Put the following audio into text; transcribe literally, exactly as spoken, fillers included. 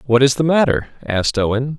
"What is the matter?" asked Owen.